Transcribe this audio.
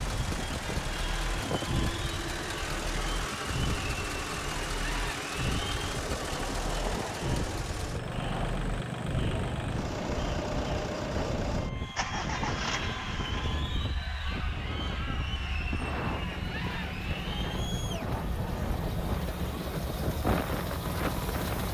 (no speech)